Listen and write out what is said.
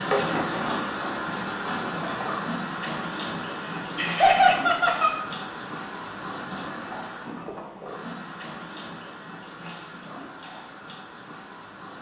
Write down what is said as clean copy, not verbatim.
(no speech)